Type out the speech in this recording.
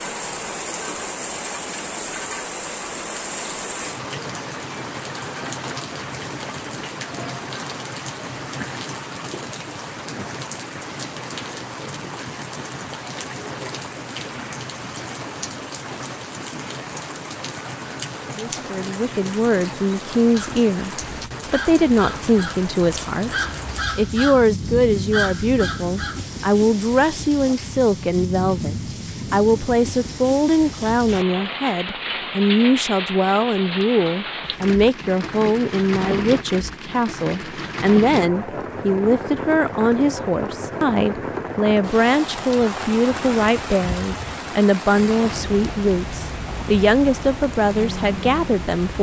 Whispered wicked words in the king's ear, but they did not sink into his heart. "If you are as good as you are beautiful, I will dress you in silk and velvet. I will place a golden crown on your head, and you shall dwell and rule, and make your home in my richest castle." And then he lifted her on his horse. Beside lay a branch full of beautiful ripe berries, and a bundle of sweet roots. The youngest of her brothers had gathered them